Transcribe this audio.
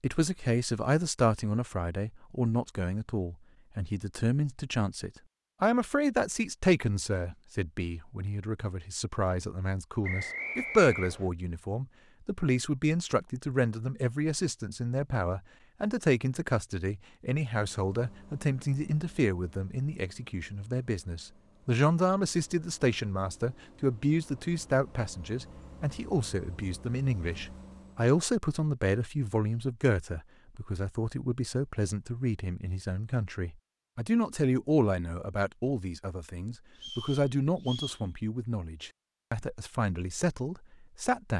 It was a case of either starting on a Friday or not going at all, and he determined to chance it. "I am afraid that seat's taken, sir," said B, when he had recovered his surprise at the man's coolness. If burglars wore uniform, the police would be instructed to render them every assistance in their power and to take into custody any householder attempting to interfere with them in the execution of their business. The gendarme assisted the station master to abuse the 2 stout passengers, and he also abused them in English. I also put on the bed a few volumes of Goethe, because I thought it would be so pleasant to read him in his own country. I do not tell you all I know about all these other things, because I do not want to swamp you with knowledge. After as finally settled, sat down